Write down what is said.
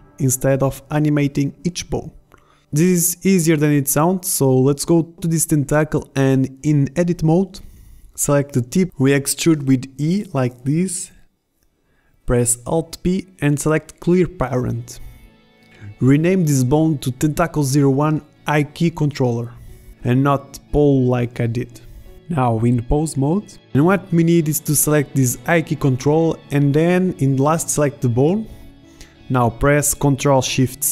instead of animating each bone. This is easier than it sounds, so let's go to this tentacle and in edit mode, select the tip, we extrude with E like this, press Alt P and select clear parent. Rename this bone to Tentacle01 iKey controller and not pole like I did. Now in pose mode, and what we need is to select this iKey control and then in last select the bone. Now press Ctrl Shift